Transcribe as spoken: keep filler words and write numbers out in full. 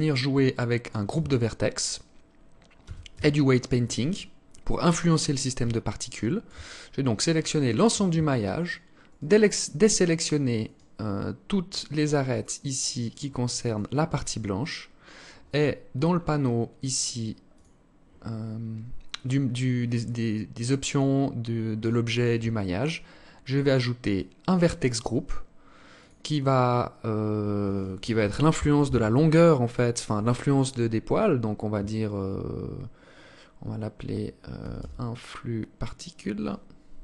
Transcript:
venir jouer avec un groupe de vertex et du weight painting pour influencer le système de particules. Je vais donc sélectionner l'ensemble du maillage, désélectionner euh, toutes les arêtes ici qui concernent la partie blanche, et dans le panneau ici euh, du, du, des, des, des options de, de l'objet du maillage, je vais ajouter un vertex group qui va, euh, qui va être l'influence de la longueur en fait, enfin l'influence de, des poils, donc on va dire, euh, on va l'appeler euh, influx particule.